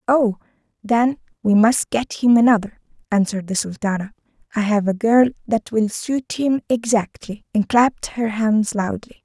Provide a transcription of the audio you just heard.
"Oh, then we must get him another," answered the Sultana. "I have a girl that will suit him exactly," and clapped her hands loudly.